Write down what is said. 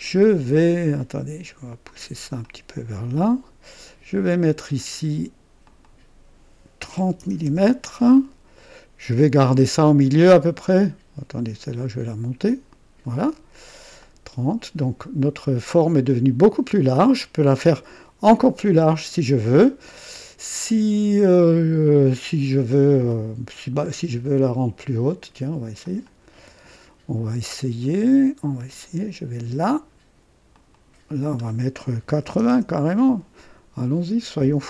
Je vais, attendez, on va pousser ça un petit peu vers là. Je vais mettre ici 30 mm. Je vais garder ça au milieu à peu près. Attendez, celle-là, je vais la monter. Voilà. 30. Donc, notre forme est devenue beaucoup plus large. Je peux la faire encore plus large si je veux. Si je veux la rendre plus haute, tiens, on va essayer. On va essayer. Je vais là. Là, on va mettre 80 carrément. Allons-y, soyons fous.